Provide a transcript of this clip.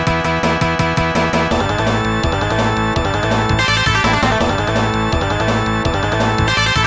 (no speech)